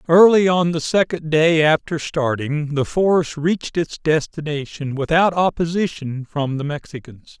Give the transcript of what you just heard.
Early on the second day after starting, the force reached its destination without opposition from the Mexicans.